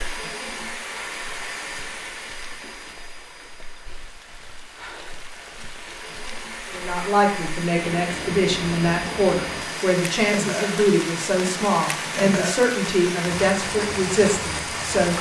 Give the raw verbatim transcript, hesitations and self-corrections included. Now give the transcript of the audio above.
Not likely to make an expedition in that quarter, where the chances of booty were so small and the certainty of a desperate resistance so